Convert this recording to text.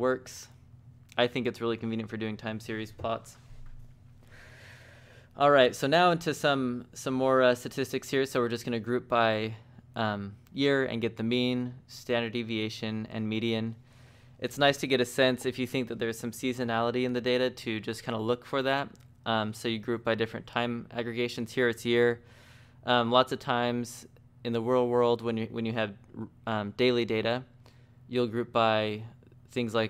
works. I think it's really convenient for doing time series plots. All right, so now into some more statistics here. So we're just going to group by year and get the mean, standard deviation, and median. It's nice to get a sense, if you think that there's some seasonality in the data, to just kind of look for that. So you group by different time aggregations. Here it's year. Lots of times in the real world, when you have daily data, you'll group by things like